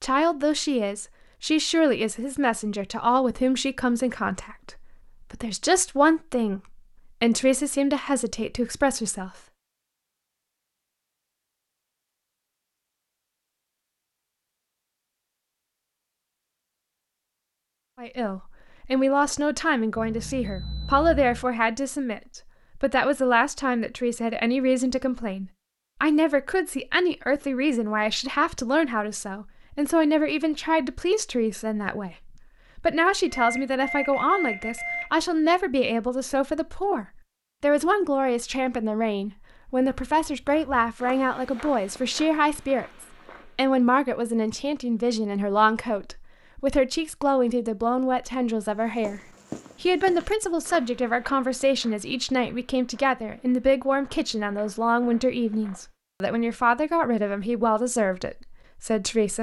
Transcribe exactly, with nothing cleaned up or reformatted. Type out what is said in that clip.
Child though she is, she surely is his messenger to all with whom she comes in contact. But there's just one thing," and Teresa seemed to hesitate to express herself. "Quite ill, and we lost no time in going to see her." Paula therefore had to submit, but that was the last time that Teresa had any reason to complain. "I never could see any earthly reason why I should have to learn how to sew, and so I never even tried to please Teresa in that way. But now she tells me that if I go on like this, I shall never be able to sew for the poor." There was one glorious tramp in the rain, when the professor's great laugh rang out like a boy's for sheer high spirits, and when Margaret was an enchanting vision in her long coat, with her cheeks glowing through the blown wet tendrils of her hair. He had been the principal subject of our conversation as each night we came together in the big warm kitchen on those long winter evenings. "That when your father got rid of him, he well deserved it," said Teresa.